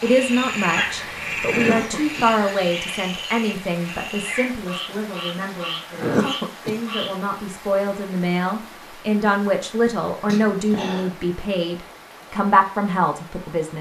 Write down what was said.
It is not much, but we are too far away to send anything but the simplest little remembrance, things that will not be spoiled in the mail, and on which little or no duty need be paid. Come back from hell to put the business.